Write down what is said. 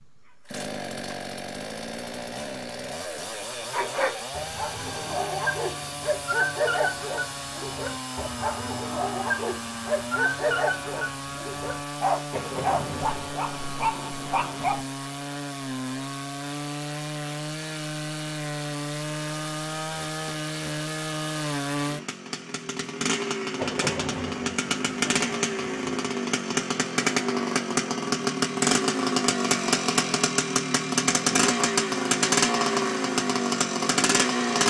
(no speech)